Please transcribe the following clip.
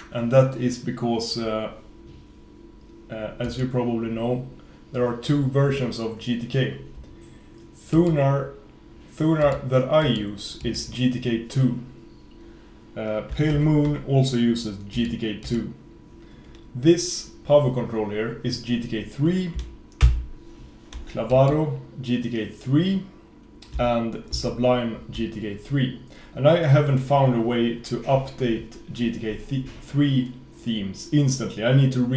and that is because, as you probably know, there are two versions of GTK. Thunar that I use is GTK 2. Pale Moon also uses GTK 2. This power control here is GTK 3, Clavaro GTK 3, and Sublime GTK 3. And I haven't found a way to update GTK 3 themes instantly. I need to